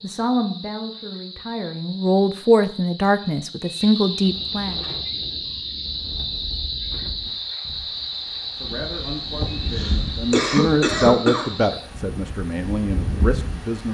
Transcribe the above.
The solemn bell for retiring rolled forth in the darkness with a single deep clang. It's a rather unpleasant day, and the sooner it's dealt with, the better, said Mr. Manley in a brisk business